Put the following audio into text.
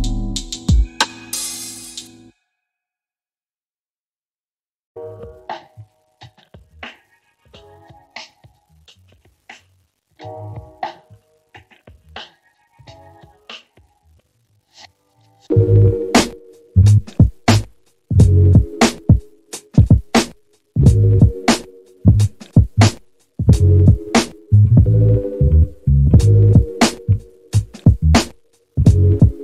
(no speech)